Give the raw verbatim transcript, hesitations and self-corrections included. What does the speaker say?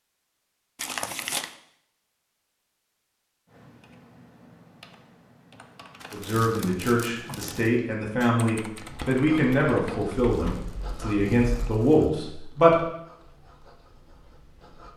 Observed in the church, the state, and the family, that we can never fulfill them, flee against the wolves. But